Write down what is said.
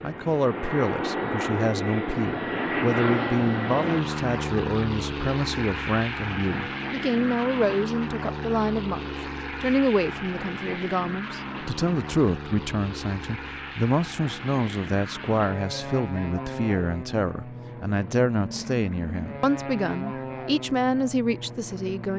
I call her peerless because she has no peer, whether it be in bodily stature or in the supremacy of rank and beauty." The king now arose and took up the line of march, turning away from the country of the Garmers. "To tell the truth," returned Sancho, "the monstrous nose of that squire has filled me with fear and terror, and I dare not stay near him." Once begun, each man as he reached the city going